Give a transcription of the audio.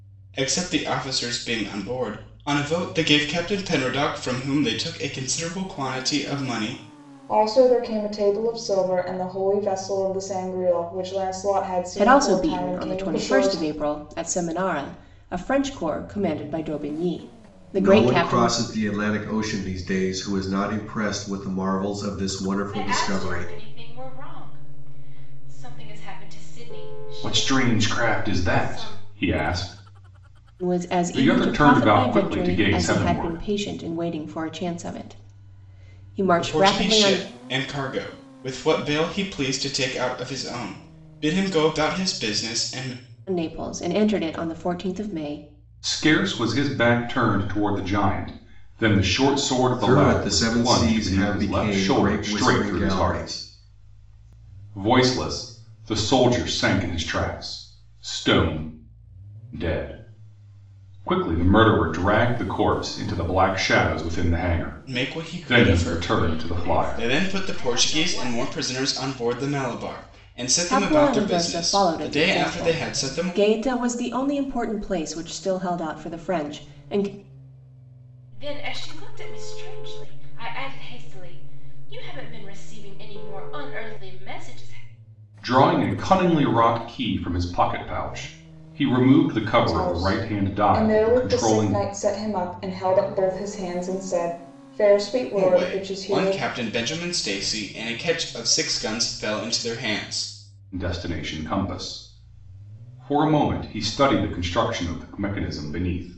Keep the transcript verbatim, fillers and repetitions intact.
Except the officers being on board, on a vote they gave Captain Penruddock, from whom they took a considerable quantity of money. Also there came a table of silver and the holy vessel of the Sangreal, which Lancelot had seen. Had also beaten on the twenty-first of April at Seminara, a French corps commanded by D'Aubigny. The great captain. No one crosses the Atlantic Ocean these days who is not impressed with the marvels of this wonderful discovery. Anything were wrong. Something has happened to Sydney. What strange craft is that? He asked. Was as the other turned about quickly to gaze heavenward. He had been patient in waiting for a chance of it. He marched rapidly on and cargo, with what bale he pleased to take out of his own, bid him go about his business and Naples, and entered it on the fourteenth of May. Scarce was his back turned toward the giant, then the short sword of the lad the seven seas have his left shoulder straight through his heart. Voiceless, the soldier sank in his tracks, stone dead. Quickly the murderer dragged the corpse into the black shadows within the hangar. Make what he could then he returned to the flyer. They then put the Portuguese and more prisoners on board the Malabar, and set them Capua about their business. The day after they had set them... Gaeta was the only important place which still held out for the French, and... Then, as she looked at me strangely, I added hastily, "You haven't been receiving any more unearthly messages." Drawing a cunningly wrought key from his pocket pouch, he removed the cover of the right-hand dial, and therewith controlling... the sick knight set him up, and held up both his hands, and said, "Fair sweet lord, away. Which is here..." One Captain Benjamin Stacy and a ketch of six guns fell into their hands. Destination compass. For a moment he studied the construction of the mechanism beneath.